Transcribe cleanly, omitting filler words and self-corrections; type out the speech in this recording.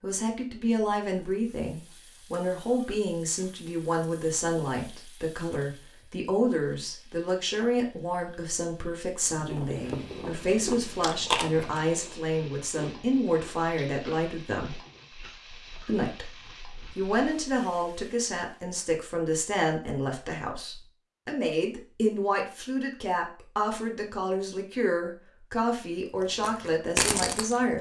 who was happy to be alive and breathing, when her whole being seemed to be one with the sunlight, the color, the odors, the luxuriant warmth of some perfect southern day. Her face was flushed and her eyes flamed with some inward fire that lighted them. Good night. He went into the hall, took his hat and stick from the stand, and left the house. A maid, in white fluted cap, offered the callers liqueur, coffee, or chocolate as he might desire.